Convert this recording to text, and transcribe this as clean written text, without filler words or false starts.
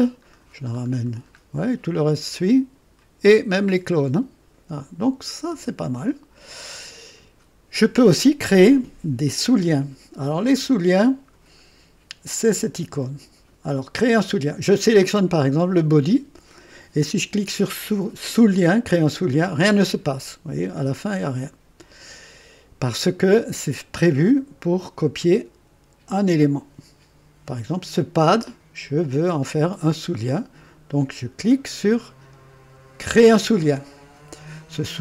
Je la ramène. Ouais, tout le reste suit. Et même les clones. Hein. Ah, donc ça, c'est pas mal. Je peux aussi créer des sous-liens. Alors les sous-liens, c'est cette icône. Alors créer un sous-lien. Je sélectionne par exemple le body. Et si je clique sur sous-lien, créer un sous-lien, rien ne se passe. Vous voyez, à la fin, il n'y a rien. Parce que c'est prévu pour copier un élément. Par exemple, ce pad, je veux en faire un sous-lien. Donc je clique sur créer un sous-lien.